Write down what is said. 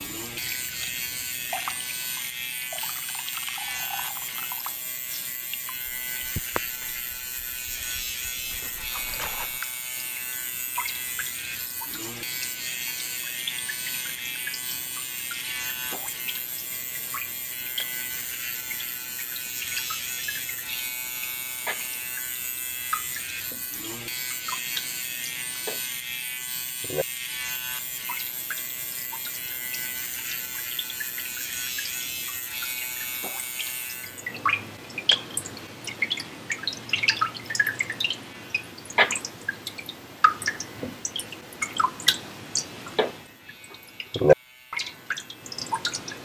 (no speech)